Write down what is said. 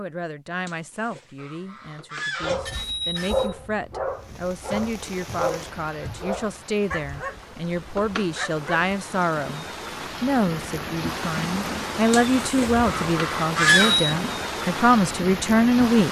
I would rather die myself, Beauty, answered the Beast, than make you fret. I will send you to your father's cottage. You shall stay there, and your poor beast shall die of sorrow. No, said Beauty, crying. I love you too well to be the cause of your death. I promise to return in a week.